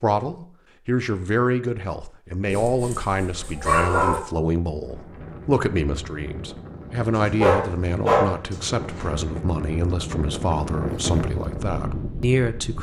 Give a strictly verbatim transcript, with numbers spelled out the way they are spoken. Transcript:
Throttle, here's your very good health, and may all unkindness be drowned in flowing bowl. Look at me, Mister Eames. I have an idea that a man ought not to accept a present of money unless from his father or somebody like that. Near to